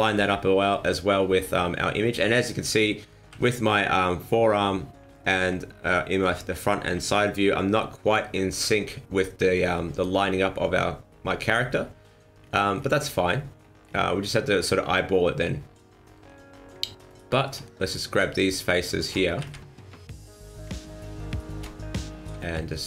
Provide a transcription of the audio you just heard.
line that up as well with our image. And as you can see with my forearm and in the front and side view, I'm not quite in sync with the lining up of my character, but that's fine. We just have to sort of eyeball it then. But let's just grab these faces here and just